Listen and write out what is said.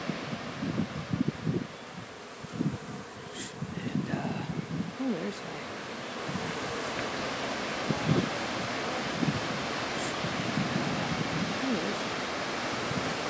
And oh, there's my. And oh, there's my.